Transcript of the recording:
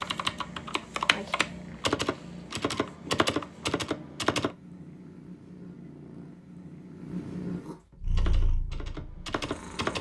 (no speech)